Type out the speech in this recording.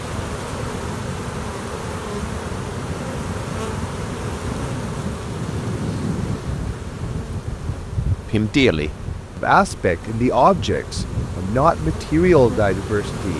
him daily. Aspect in the objects of not material diversity